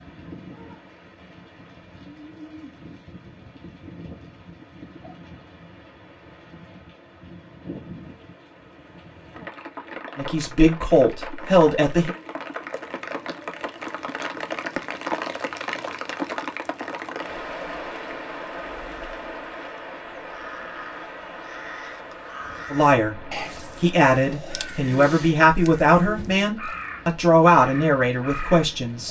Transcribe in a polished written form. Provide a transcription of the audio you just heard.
Mickey's big colt held at the liar. He added, "Can you ever be happy without her, man?" I draw out a narrator with questions.